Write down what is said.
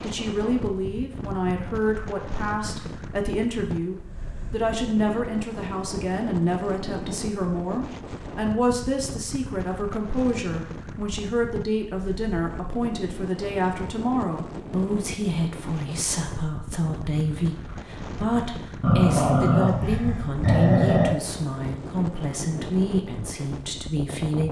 Did she really believe, when I had heard what passed at the interview, that I should never enter the house again and never attempt to see her more? And was this the secret of her composure when she heard the date of the dinner appointed for the day after tomorrow? All's he had for his supper, thought Davy. But as the goblin continued to smile complacently and seemed to be feeling